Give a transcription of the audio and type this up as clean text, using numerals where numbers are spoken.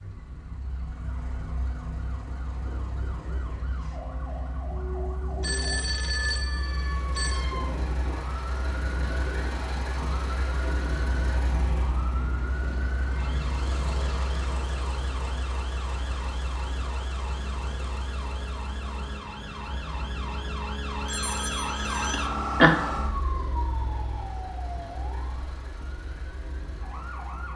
(no speech)